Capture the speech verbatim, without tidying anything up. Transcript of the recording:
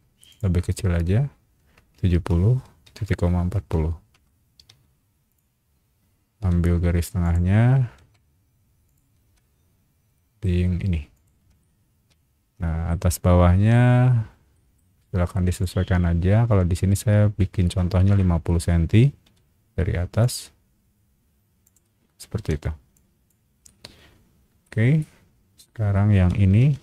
lebih kecil aja, tujuh puluh titik koma empat puluh. Ambil garis tengahnya di yang ini. Nah, atas bawahnya silakan disesuaikan aja. Kalau di sini saya bikin contohnya lima puluh sentimeter dari atas. Seperti itu. Oke. Sekarang yang ini